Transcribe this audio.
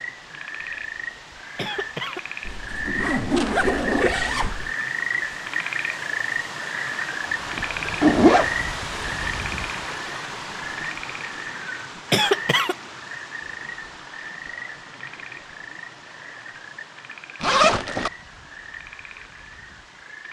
(no speech)